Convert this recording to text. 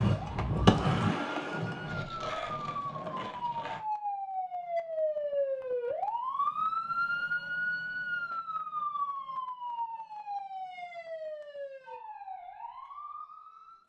(no speech)